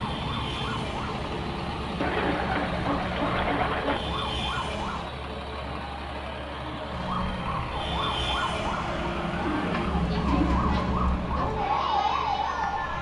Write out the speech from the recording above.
(no speech)